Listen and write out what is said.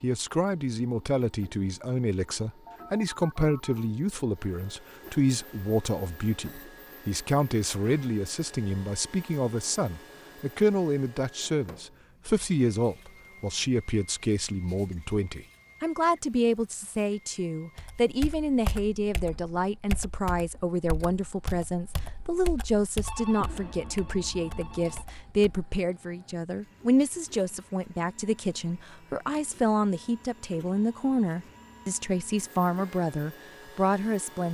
He ascribed his immortality to his own elixir and his comparatively youthful appearance to his water of beauty, his countess readily assisting him by speaking of her son, a colonel in the Dutch service, 50 years old, while she appeared scarcely more than 20. I'm glad to be able to say, too, that even in the heyday of their delight and surprise over their wonderful presents, the little Josephs did not forget to appreciate the gifts they had prepared for each other. When Mrs. Joseph went back to the kitchen, her eyes fell on the heaped-up table in the corner. Mrs. Tracy's farmer brother brought her a splendid